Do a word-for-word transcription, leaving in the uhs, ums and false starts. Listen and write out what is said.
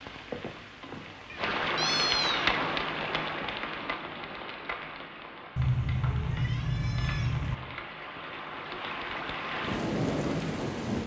(no speech)